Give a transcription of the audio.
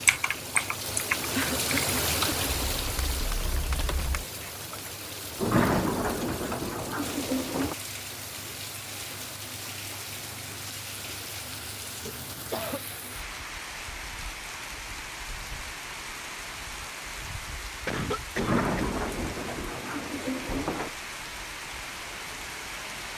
(no speech)